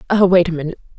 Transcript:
Oh, wait a minute.